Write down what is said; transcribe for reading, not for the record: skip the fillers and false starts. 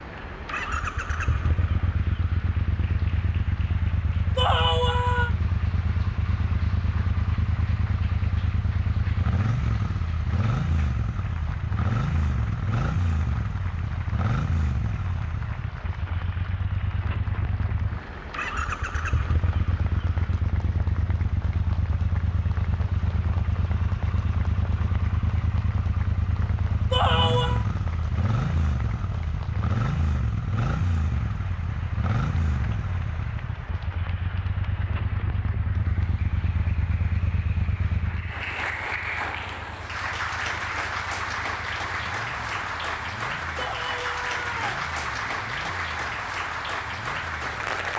(no speech)